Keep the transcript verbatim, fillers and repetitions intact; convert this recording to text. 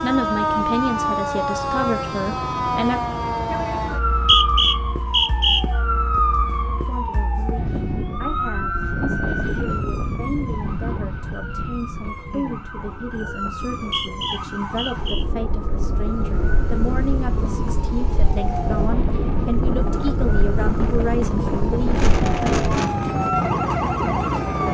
None of my companions had as yet discovered her, and I... some clue to the hideous uncertainty which enveloped the fate of the stranger. The morning of the sixteenth at length dawned, and we looked eagerly around the horizon for relief.